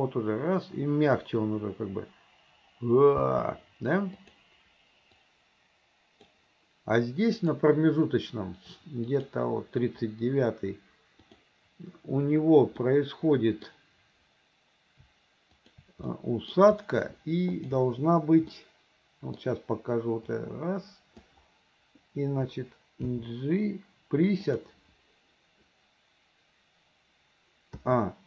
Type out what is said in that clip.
Вот уже раз, и мягче он уже как бы. Да? А здесь на промежуточном, где-то вот 39-й, у него происходит усадка и должна быть, вот сейчас покажу, вот раз, и значит G, присед.